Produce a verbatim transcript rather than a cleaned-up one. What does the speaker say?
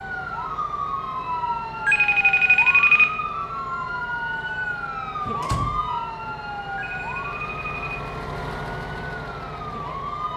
(no speech)